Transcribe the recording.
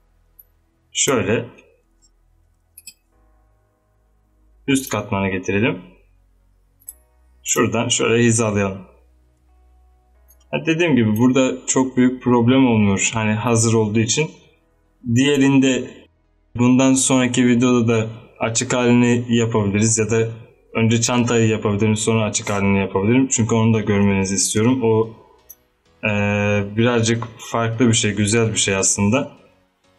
Şöyle üst katmanı getirelim. Şuradan şöyle hizalayalım. Dediğim gibi burada çok büyük problem olmuyor. Hani hazır olduğu için. Diğerinde bundan sonraki videoda da açık halini yapabiliriz ya da önce çantayı yapabilirim, sonra açık halini yapabilirim. Çünkü onu da görmenizi istiyorum. O birazcık farklı bir şey, güzel bir şey aslında.